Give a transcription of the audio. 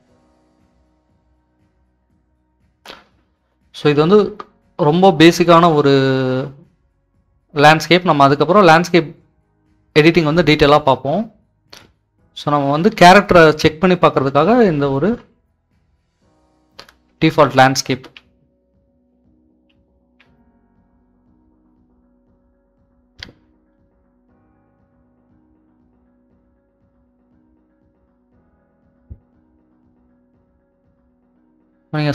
So இது வந்து ரொம்ப பேசிக்கான ஒரு லேண்ட்ஸ்கேப். நம்ம அதுக்கப்புறம் லேண்ட்ஸ்கேப் எடிட்டிங் வந்து டீட்டெயிலாக பார்ப்போம். ஸோ நம்ம வந்து கேரக்டரை செக் பண்ணி பார்க்குறதுக்காக இந்த ஒரு டிஃபால்ட் லேண்ட்ஸ்கேப்.